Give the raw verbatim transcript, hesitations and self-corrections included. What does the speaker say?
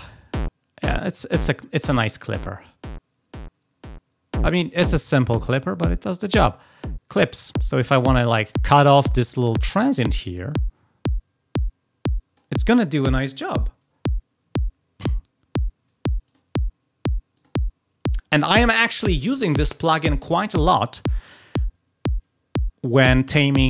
Yeah, it's it's a it's a nice clipper. I mean, it's a simple clipper, but it does the job. Clips. So if I want to like cut off this little transient here, it's gonna do a nice job. And I am actually using this plugin quite a lot when taming